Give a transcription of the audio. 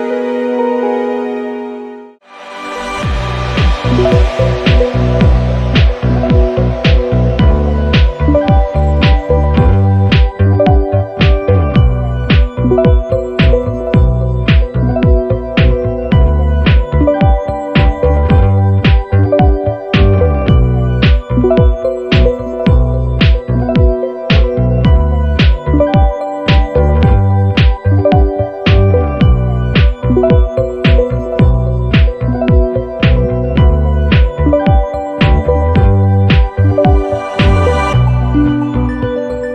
(no speech)